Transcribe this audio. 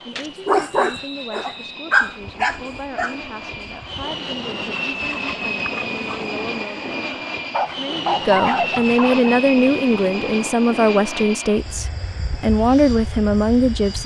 An agent attempting to register school teachers was told by our own pastor that 500 could easily be found somewhere on Lower Millville. Many did go, and they made another New England in some of our western states, and wandered with him among the gypsies.